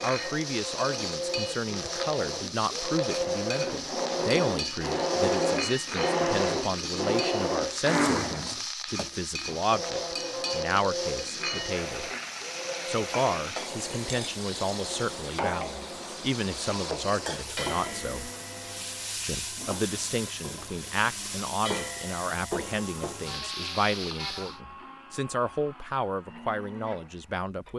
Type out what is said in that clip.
Our previous arguments concerning the color did not prove it to be mental. They only proved that its existence depends upon the relation of our sense organs to the physical object, in our case, the table. So far, his contention was almost certainly valid, even if some of his arguments were not so. Of the distinction between act and object in our apprehending of things is vitally important, since our whole power of acquiring knowledge is bound up with